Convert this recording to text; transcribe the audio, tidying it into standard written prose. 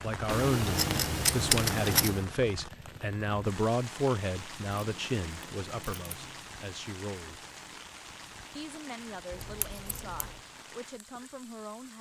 like our own moon. This one had a human face, and now the broad forehead, now the chin, was uppermost as she rolled. These and many others little Annie saw, which had come from her own